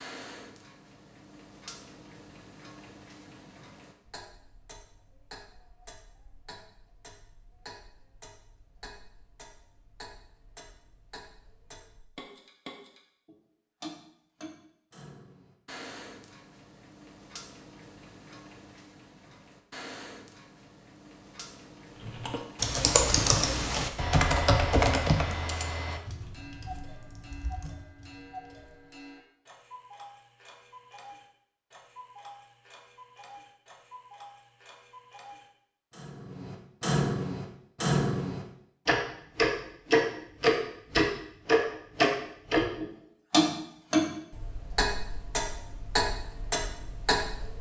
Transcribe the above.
(no speech)